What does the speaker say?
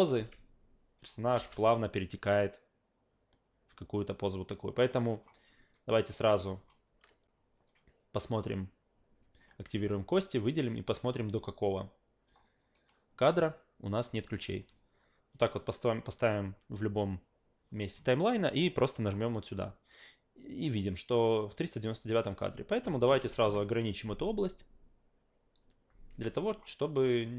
позы персонаж плавно перетекает в какую-то позу вот такую. Поэтому давайте сразу посмотрим, активируем кости, выделим и посмотрим, до какого кадра у нас нет ключей. Вот так вот поставим в любом месте таймлайна и просто нажмем вот сюда. И видим, что в 399 кадре. Поэтому давайте сразу ограничим эту область для того, чтобы